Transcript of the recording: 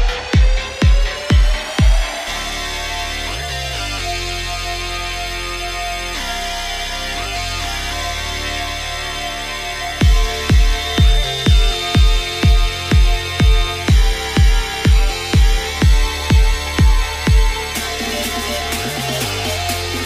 (no speech)